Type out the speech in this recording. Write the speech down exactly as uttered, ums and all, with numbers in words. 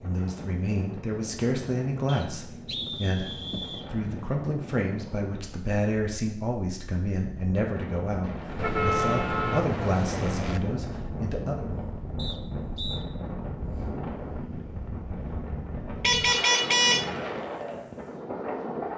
In those that remained there was scarcely any glass, and through the crumbling frames, by which the bad air seemed always to come in and never to go out, I saw other glassless windows into other